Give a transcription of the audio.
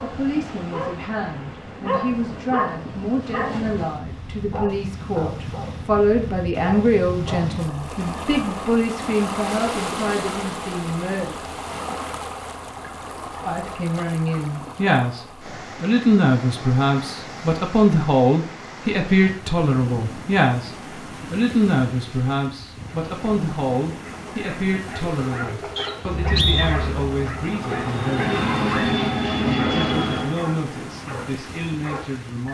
A policeman was at hand, and he was dragged, more dead than alive, to the police court, followed by the angry old gentleman. The big bully screamed for help and cried that he was being murdered. Fife came running in. Yes, a little nervous perhaps, but upon the whole, he appeared tolerable. Yes, a little nervous perhaps, but upon the whole, he appeared tolerable. But it is the air is always breezy and very good. No notice of this ill-natured remark.